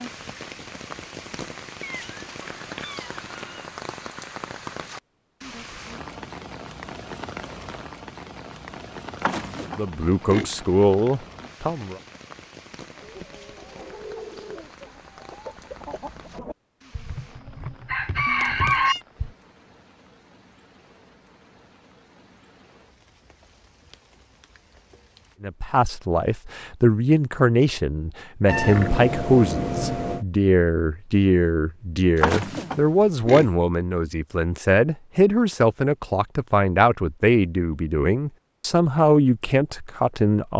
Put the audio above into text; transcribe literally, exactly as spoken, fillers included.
The Blue Coat School. Tom. In a past life, the reincarnation met him pike hoses. Dear, dear, dear. There was one woman, Nosy Flynn said, hid herself in a clock to find out what they do be doing. Somehow you can't cotton